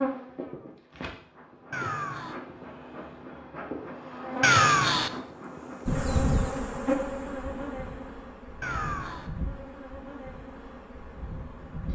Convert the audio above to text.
(no speech)